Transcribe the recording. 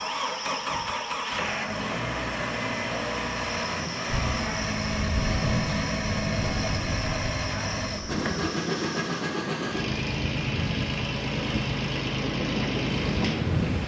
(no speech)